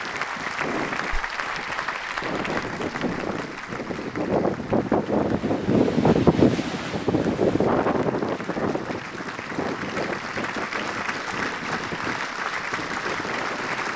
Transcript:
(no speech)